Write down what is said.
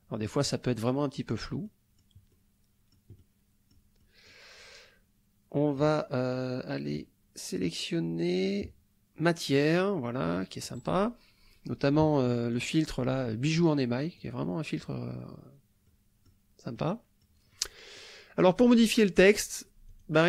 Alors des fois ça peut être vraiment un petit peu flou. On va aller sélectionner matière, voilà, qui est sympa. Notamment le filtre là, bijoux en émail, qui est vraiment un filtre sympa. Alors pour modifier le texte,